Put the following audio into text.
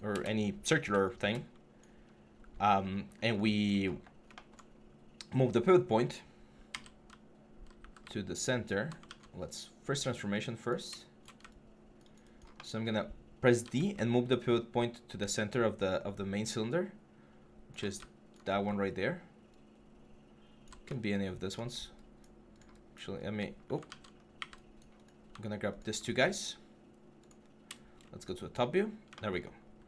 or any circular thing, and we move the pivot point to the center. Let's first transformation first. So I'm gonna press D and move the pivot point to the center of the main cylinder, which is that one right there. Can be any of these ones. Actually, I'm gonna grab these two guys. Let's go to the top view. There we go.